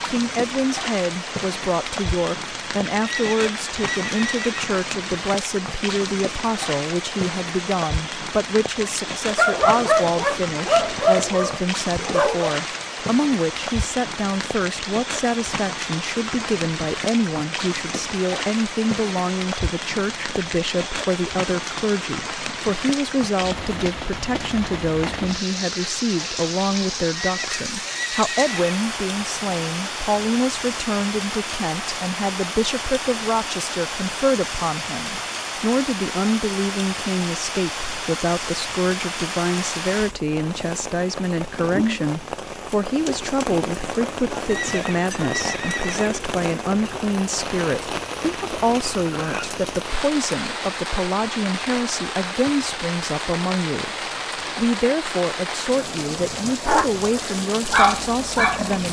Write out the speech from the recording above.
King Edwin's head was brought to York, and afterwards taken into the church of the blessed Peter the Apostle, which he had begun, but which his successor Oswald finished, as has been said before, among which he set down first what satisfaction should be given by anyone who should steal anything belonging to the church, the bishop, or the other clergy, for he was resolved to give protection to those whom he had received along with their doctrine. How Edwin being slain, Paulinus returned into Kent, and had the bishopric of Rochester conferred upon him. Nor did the unbelieving king escape without the scourge of divine severity in chastisement and correction, for he was troubled with frequent fits of madness, and possessed by an unclean spirit. We have also learnt that the poison of the Pelagian heresy again springs up among you. We therefore exhort you that you put away from your thoughts all such venom